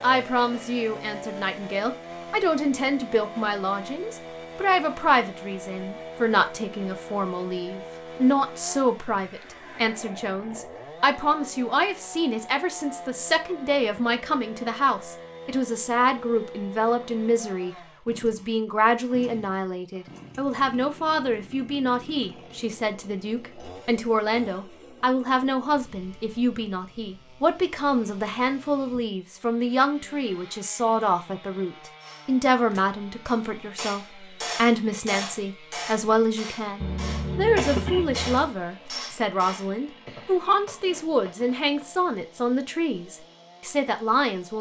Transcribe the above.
"I promise you," answered Nightingale, "I don't intend to bilk my lodgings, but I have a private reason for not taking a formal leave." "Not so private," answered Jones. "I promise you I have seen it ever since the second day of my coming to the house. It was a sad group enveloped in misery, which was being gradually annihilated. I will have no father if you be not he," she said to the Duke; and to Orlando, "I will have no husband if you be not he. What becomes of the handful of leaves from the young tree which is sawed off at the root? Endeavor, madam, to comfort yourself and Miss Nancy as well as you can." "There is a foolish lover," said Rosalind, "who haunts these woods and hangs sonnets on the trees. They say that lions will